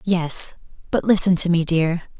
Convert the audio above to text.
Yes, but listen to me, dear.